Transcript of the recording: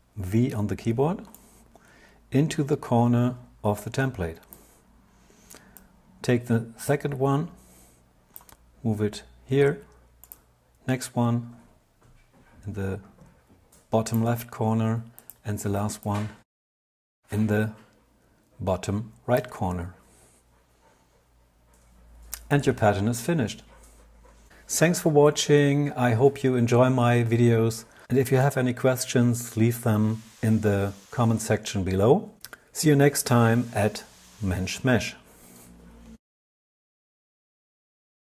V on the keyboard, into the corner of the template. Take the second one, move it here, next one in the bottom left corner, and the last one in the bottom right corner. And your pattern is finished. Thanks for watching. I hope you enjoy my videos. And if you have any questions, leave them in the comment section below. See you next time at Mensch Mesh.